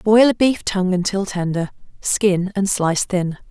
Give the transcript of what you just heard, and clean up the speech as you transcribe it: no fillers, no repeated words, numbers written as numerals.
Boil a beef tongue until tender, skin and slice thin.